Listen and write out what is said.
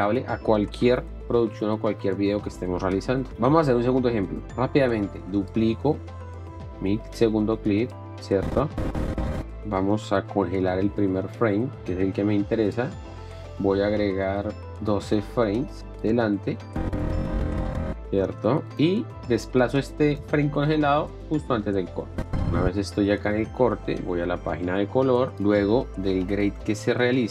a cualquier producción o cualquier video que estemos realizando. Vamos a hacer un segundo ejemplo. Rápidamente duplico mi segundo clip, ¿cierto? Vamos a congelar el primer frame, que es el que me interesa. Voy a agregar 12 frames delante, ¿cierto? Y desplazo este frame congelado justo antes del corte. Una vez estoy acá en el corte, voy a la página de color, luego del grade que se realiza,